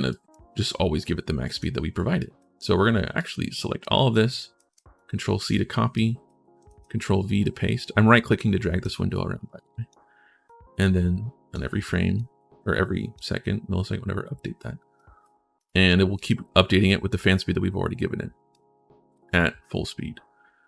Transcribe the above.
going to just always give it the max speed that we provided. So we're going to actually select all of this, Control C to copy, Control V to paste. I'm right clicking to drag this window around, by the way. And then on every frame or every second, millisecond, whatever, update that. And it will keep updating it with the fan speed that we've already given it at full speed.